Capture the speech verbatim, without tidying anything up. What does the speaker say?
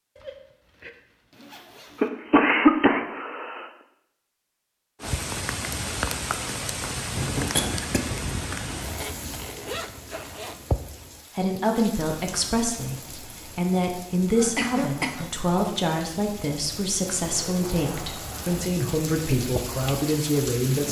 Had an oven built expressly, and that in this oven the twelve jars like this were successfully baked. Seventeen hundred people crowded into a room that